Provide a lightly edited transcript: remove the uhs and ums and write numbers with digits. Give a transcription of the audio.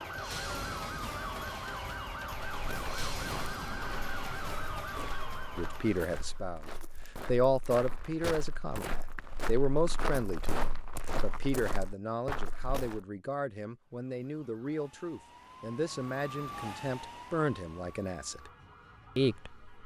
which Peter had espoused. They all thought of Peter as a comrade. They were most friendly to him, but Peter had the knowledge of how they would regard him when they knew the real truth, and this imagined contempt burned him like an acid. Eeked.